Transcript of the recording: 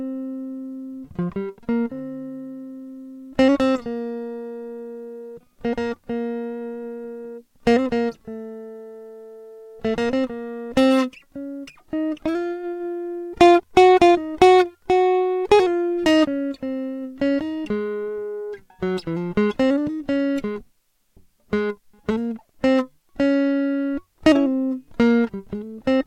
(no speech)